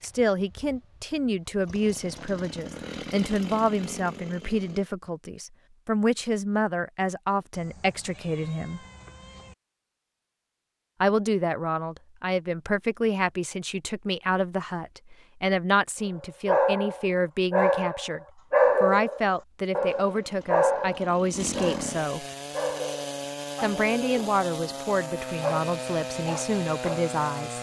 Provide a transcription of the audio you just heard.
Still, he continued to abuse his privileges and to involve himself in repeated difficulties, from which his mother as often extricated him. "I will do that, Ronald. I have been perfectly happy since you took me out of the hut, and have not seemed to feel any fear of being recaptured, for I felt that if they overtook us, I could always escape so." Some brandy and water was poured between Ronald's lips, and he soon opened his eyes.